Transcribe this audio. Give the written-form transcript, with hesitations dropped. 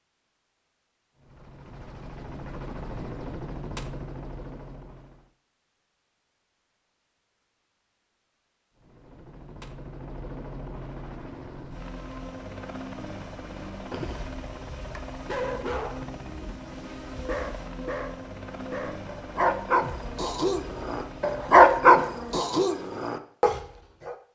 (no speech)